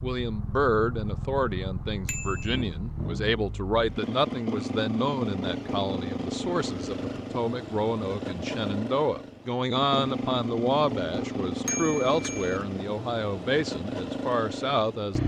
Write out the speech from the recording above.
William Byrd, an authority on things Virginian, was able to write that nothing was then known in that colony of the sources of the Potomac, Roanoke, and Shenandoah. Going on upon the Wabash was true elsewhere in the Ohio Basin, as far south as